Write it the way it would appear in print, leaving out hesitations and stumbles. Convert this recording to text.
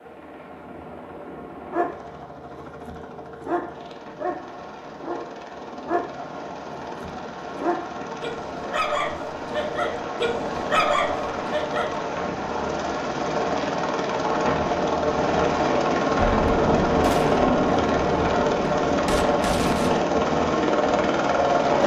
(no speech)